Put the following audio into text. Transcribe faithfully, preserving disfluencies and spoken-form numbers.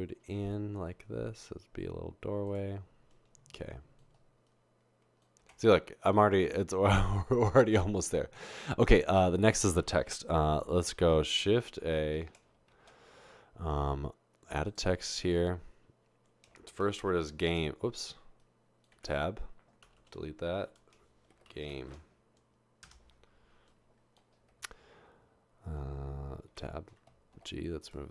in like this. This would be a little doorway. Okay. See, look, I'm already, it's we're already almost there. Okay, uh, the next is the text. Uh, let's go Shift A. Um, add a text here. First word is game. Oops. Tab. Delete that. Game. Uh, tab. G. Let's move